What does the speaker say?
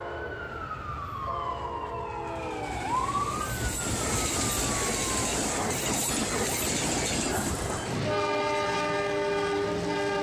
(no speech)